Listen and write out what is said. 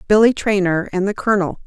Billy Traynor and the Colonel.